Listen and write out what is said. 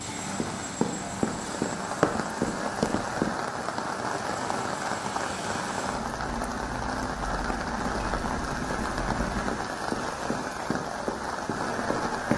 (no speech)